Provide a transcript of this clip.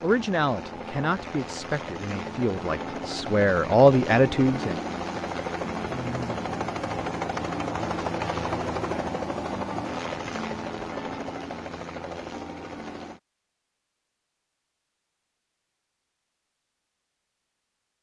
Originality cannot be expected in a field like this, where all the attitudes and